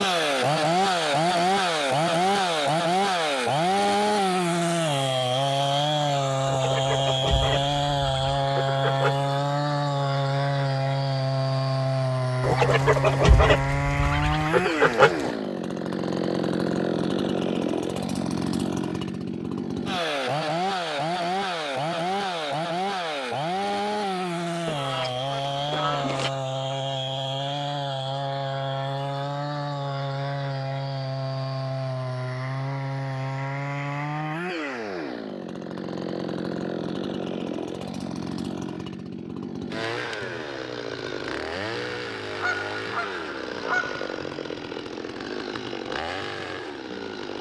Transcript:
(no speech)